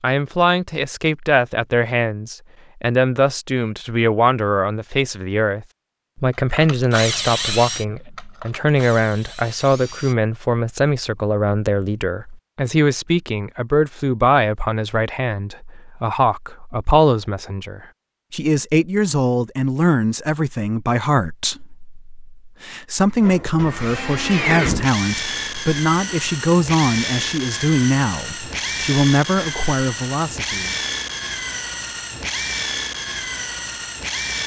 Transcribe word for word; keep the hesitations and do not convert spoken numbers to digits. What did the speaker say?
I am flying to escape death at their hands, and am thus doomed to be a wanderer on the face of the earth. My companions and I stopped walking, and turning around, I saw the crewmen form a semicircle around their leader. As he was speaking, a bird flew by upon his right hand, a hawk, Apollo's messenger. He is eight years old and learns everything by heart. Something may come of her, for she has talent, but not if she goes on as she is doing now. She will never acquire velocity.